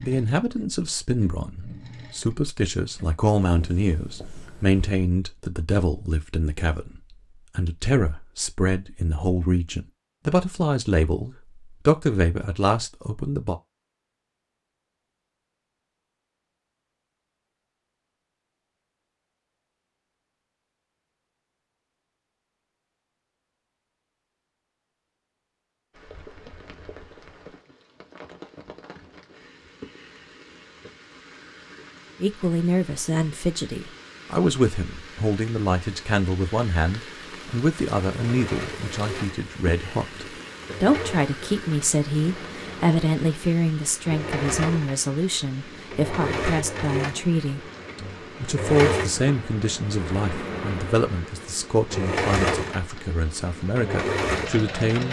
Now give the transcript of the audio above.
The inhabitants of Spinbronn, superstitious like all mountaineers, maintained that the devil lived in the cavern, and a terror spread in the whole region. The butterflies labelled, Dr. Weber at last opened the box. Equally nervous and fidgety. I was with him, holding the lighted candle with one hand, and with the other a needle which I heated red hot. "Don't try to keep me," said he, evidently fearing the strength of his own resolution, if hard pressed by entreaty. Which affords the same conditions of life and development as the scorching climates of Africa and South America should attain